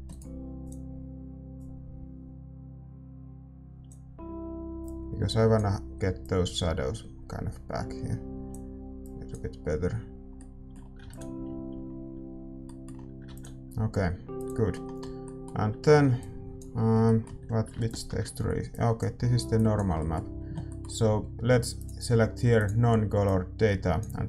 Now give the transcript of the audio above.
Because I wanna get those shadows kind of back here a little bit better. Okay, good. And then which texture is okay? This is the normal map. So let's select here non-colored data and